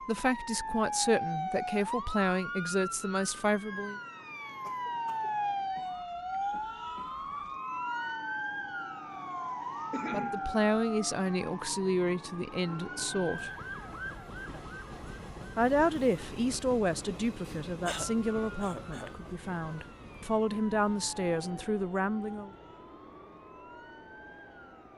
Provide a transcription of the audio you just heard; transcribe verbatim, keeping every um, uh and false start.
The fact is quite certain that careful ploughing exerts the most favourable. But the ploughing is only auxiliary to the end sought. I doubted if, east or west, a duplicate of that singular apartment could be found. Followed him down the stairs and through the rambling old...